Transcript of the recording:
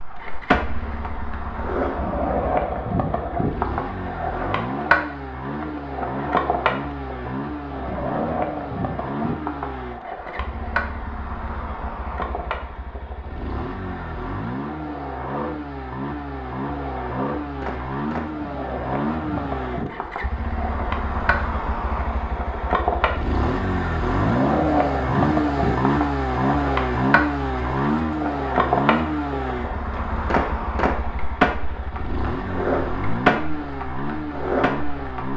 (no speech)